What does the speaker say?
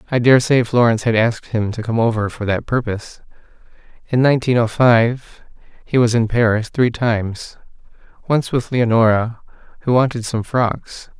I dare say Florence had asked him to come over for that purpose. In 1905, he was in Paris 3 times, once with Leonora, who wanted some frocks,